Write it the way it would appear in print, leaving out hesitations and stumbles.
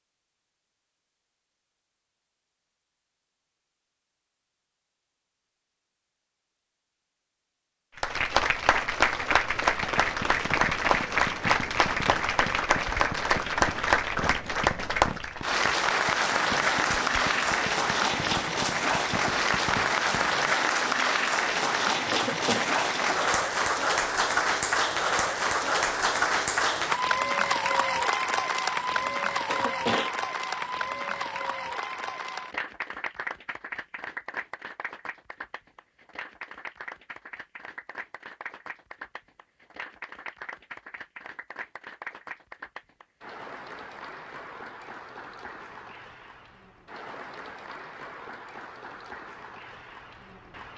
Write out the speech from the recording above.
(no speech)